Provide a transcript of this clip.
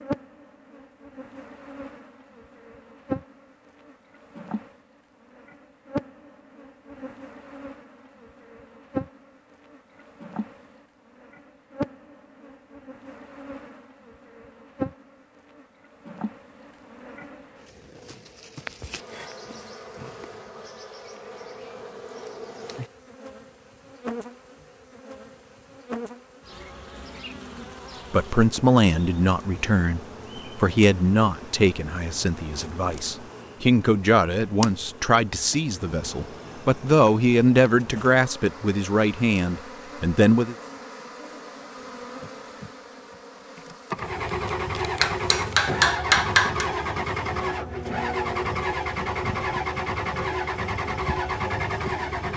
But Prince Milan did not return, for he had not taken Hyacinthia's advice. King Kojata at once tried to seize the vessel, but though he endeavored to grasp it with his right hand, and then with